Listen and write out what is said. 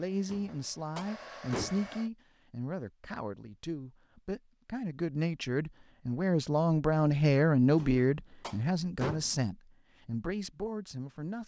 lazy and sly and sneaky and rather cowardly, too, but kind of good-natured, and wears long brown hair and no beard and hasn't got a cent. And Brace boards him for nothing.